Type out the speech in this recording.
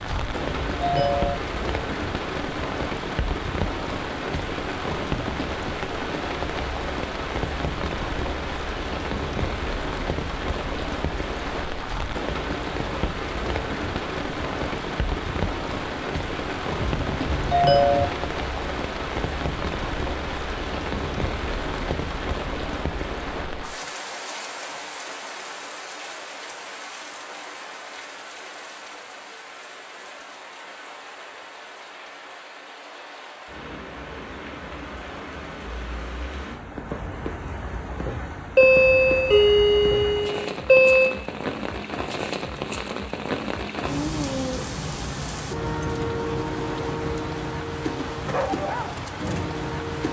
(no speech)